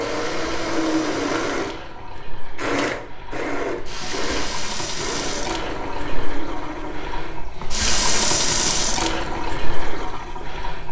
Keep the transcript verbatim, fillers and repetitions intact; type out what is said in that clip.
(no speech)